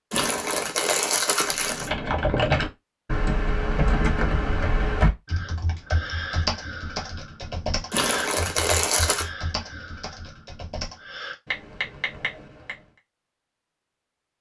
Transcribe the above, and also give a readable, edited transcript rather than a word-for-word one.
(no speech)